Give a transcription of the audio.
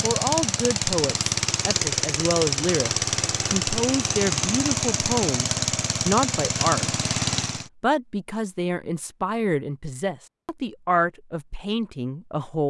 For all good poets, epic as well as lyric, compose their beautiful poems not by art, but because they are inspired and possess not the art of painting a whole